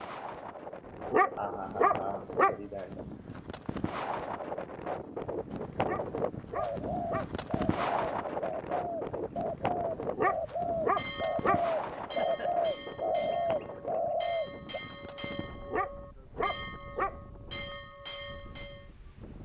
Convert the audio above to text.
Betul sekali Dan.